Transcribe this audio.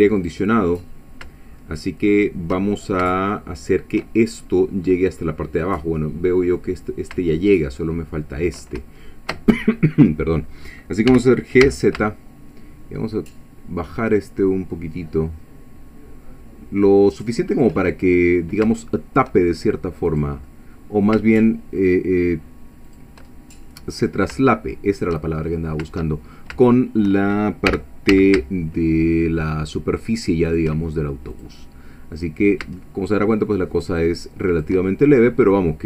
acondicionado, así que vamos a hacer que esto llegue hasta la parte de abajo. Bueno, veo yo que este ya llega, solo me falta este. Perdón. Así que vamos a hacer GZ y vamos a bajar este un poquitito, lo suficiente como para que, digamos, tape de cierta forma, o más bien se traslape, esa era la palabra que andaba buscando, con la parte de la superficie ya, digamos, del autobús. Así que, como se dará cuenta, pues la cosa es relativamente leve, pero vamos,